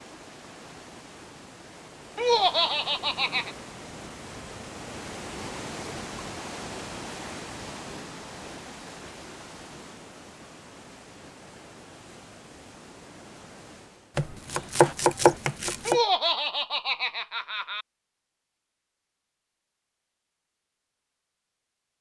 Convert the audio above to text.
(no speech)